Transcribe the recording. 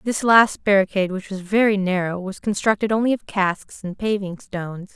This last barricade, which was very narrow, was constructed only of casks and paving stones.